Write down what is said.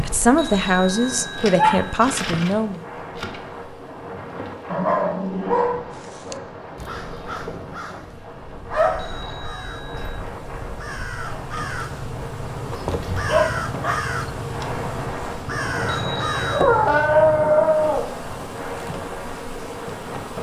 At some of the houses where they can't possibly know me.